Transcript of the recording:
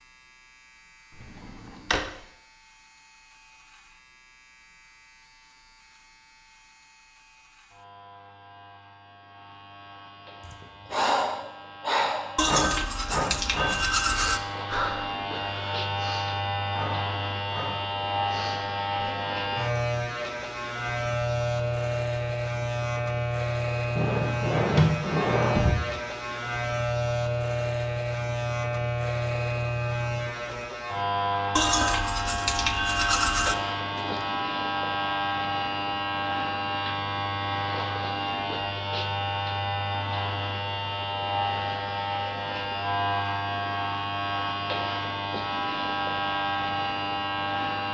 (no speech)